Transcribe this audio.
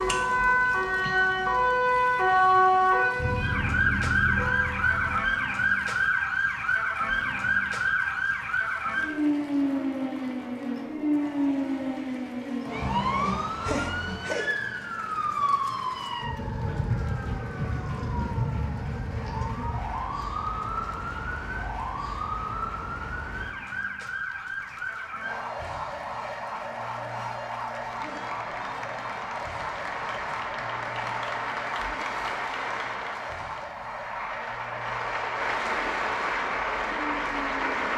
(no speech)